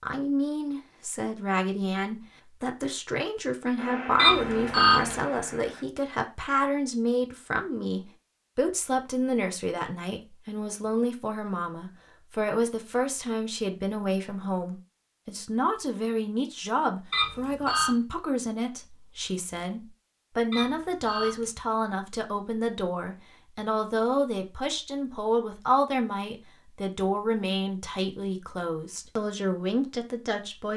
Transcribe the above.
"I mean," said Raggedy Ann, "that the stranger friend had borrowed me from Marcella so that he could have patterns made from me." Boots slept in the nursery that night and was lonely for her mamma, for it was the first time she had been away from home. "It's not a very neat job, for I got some puckers in it," she said. But none of the dollies was tall enough to open the door, and although they pushed and pulled with all their might, the door remained tightly closed. Soldier winked at the Dutch boy